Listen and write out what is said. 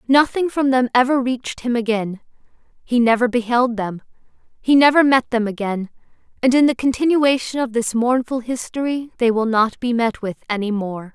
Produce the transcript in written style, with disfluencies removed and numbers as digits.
Nothing from them ever reached him again. He never beheld them. He never met them again, and in the continuation of this mournful history they will not be met with any more.